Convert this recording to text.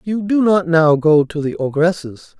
You do not now go to the ogresses,